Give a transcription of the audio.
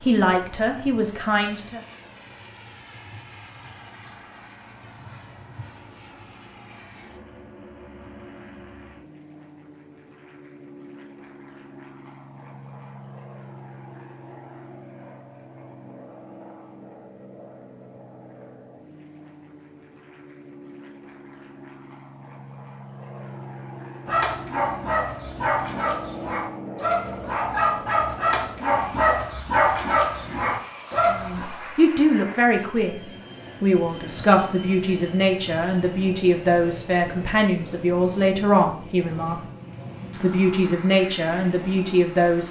He liked her, he was kind to her. You do look very queer. We will discuss the beauties of nature and the beauty of those fair companions of yours later on, he remarked. The beauties of nature and the beauty of those